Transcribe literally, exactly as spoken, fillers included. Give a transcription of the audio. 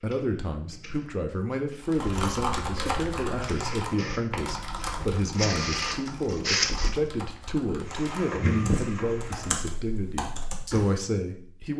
At other times, Hoopdriver might have further resented the superb efforts of the apprentice, but his mind was too full of the projected tool to admit any petty delicacies of dignity. So I say, he